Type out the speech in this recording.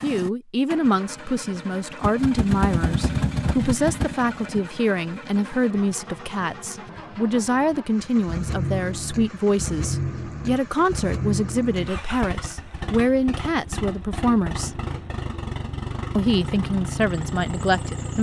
Few, even amongst Pussy's most ardent admirers, who possess the faculty of hearing and have heard the music of cats, would desire the continuance of their sweet voices. Yet a concert was exhibited at Paris, wherein cats were the performers. He, thinking the servants might neglect it,